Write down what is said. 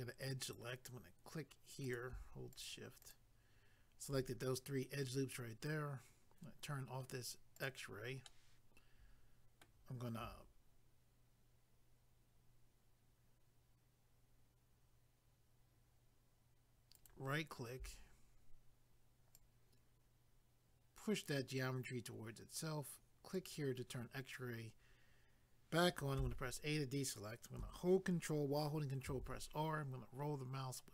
I'm going to edge select. I'm going to click here, hold shift, selected those 3 edge loops right there. I'm going to turn off this X-ray. I'm going to right click, push that geometry towards itself, click here to turn X-ray back on. I'm going to press A to deselect. I'm going to hold control. While holding control, press R. I'm going to roll the mouse with